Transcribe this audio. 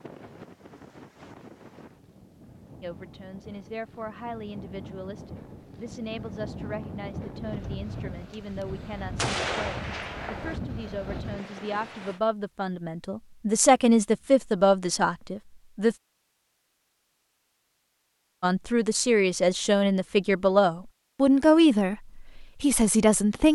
Overtones and is therefore highly individualistic. This enables us to recognize the tone of the instrument even though we cannot see the player. The first of these overtones is the octave above the fundamental. The second is the fifth above this octave. The on through the series as shown in the figure below. Wouldn't go either. He says he doesn't think